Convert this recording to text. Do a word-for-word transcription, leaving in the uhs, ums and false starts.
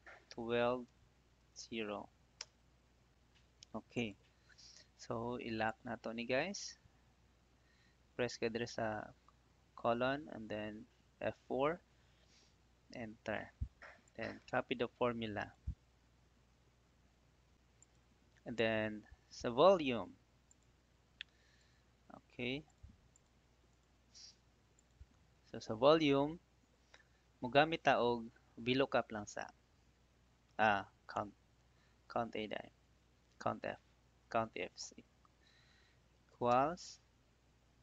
twelve zero. Okay. So i-lock na to ni guys. Press ka dire sa colon and then F four. Enter. Then copy the formula. And then sa volume. Okay. So sa volume, mogamit ta og VLOOKUP lang sa ah count count A dai. Count F. Count F equals